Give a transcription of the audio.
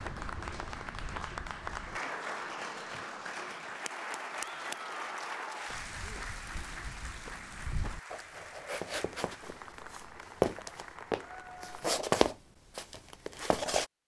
(no speech)